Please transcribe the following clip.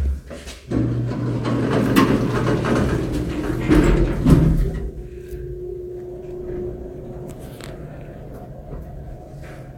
(no speech)